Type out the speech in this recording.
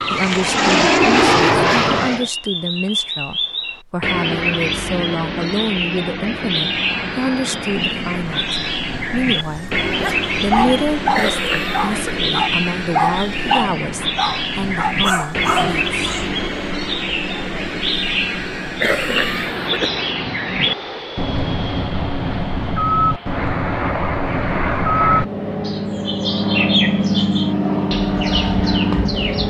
He understood the princess, he understood the minstrel, for having lived so long alone with the infinite, he understood the finite. Meanwhile, the mirror rested peacefully among the wild flowers and the humming bees.